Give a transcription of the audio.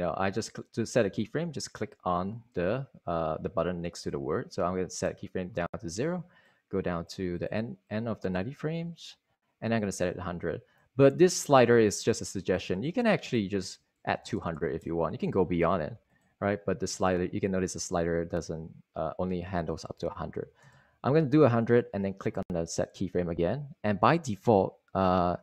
I just to set a keyframe, just click on the button next to the word. So I'm going to set keyframe down to 0, go down to the end of the 90 frames, and I'm going to set it 100. But this slider is just a suggestion. You can actually just add 200 if you want. You can go beyond it, right? But the slider, you can notice the slider doesn't only handles up to 100. I'm going to do 100 and then click on the set keyframe again. And by default,